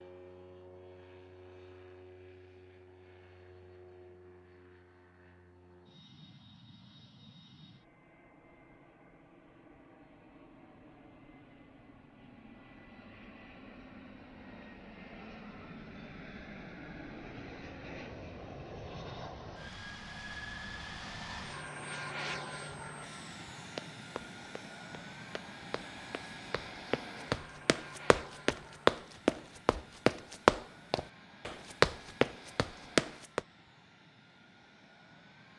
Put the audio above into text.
(no speech)